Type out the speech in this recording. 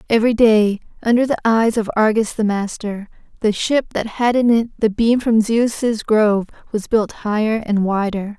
Every day, under the eyes of Argus the Master, the ship that had in it the beam from Zeus's grove was built higher and wider.